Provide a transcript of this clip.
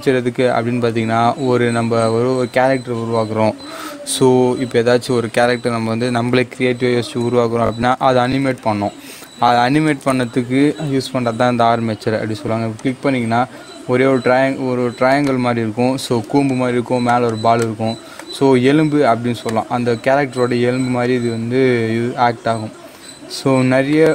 செய்கிறதுக்கு அப்படின்னு பார்த்தீங்கன்னா நம்ம ஒரு கேரக்டர் உருவாக்குறோம். ஸோ இப்போ ஏதாச்சும் ஒரு கேரக்டர் நம்ம வந்து நம்மளே க்ரியேட்டிவாக யோசிச்சு உருவாக்குறோம் அப்படின்னா அதை அனிமேட் பண்ணோம். அதை அனிமேட் பண்ணதுக்கு யூஸ் பண்ணுறது தான் இந்த ஆர்மேச்சர் அப்படி சொல்லுவாங்க. கிளிக் பண்ணிங்கன்னா ஒரே ஒரு ட்ரையாங்கிள் மாதிரி இருக்கும். ஸோ கூம்பு மாதிரி இருக்கும், மேலே ஒரு பால் இருக்கும். ஸோ எலும்பு அப்படின்னு சொல்லலாம். அந்த கேரக்டரோட எலும்பு மாதிரி இது வந்து ஆக்ட் ஆகும். ஸோ நிறைய